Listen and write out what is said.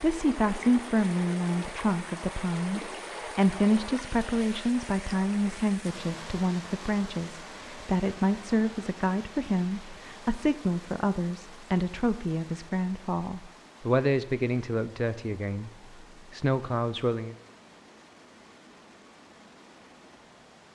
Missy fastened firmly around the trunk of the pine, and finished his preparations by tying his handkerchief to one of the branches, that it might serve as a guide for him, a signal for others, and a trophy of his grand fall. The weather is beginning to look dirty again, snow clouds rolling in.